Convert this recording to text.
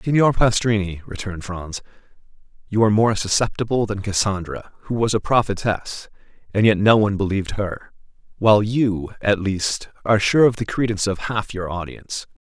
"Signor Pastrini," returned Franz, "you are more susceptible than Cassandra, who was a prophetess, and yet no one believed her, while you, at least, are sure of the credence of half your audience.